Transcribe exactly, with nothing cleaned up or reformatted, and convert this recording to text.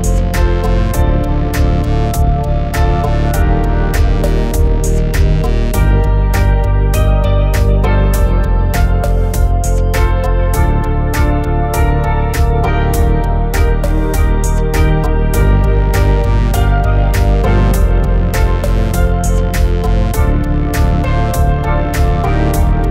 (no speech)